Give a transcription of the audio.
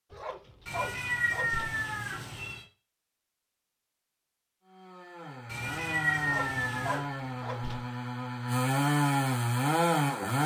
(no speech)